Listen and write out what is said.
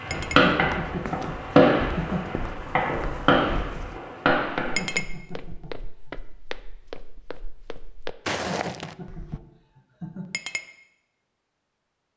(no speech)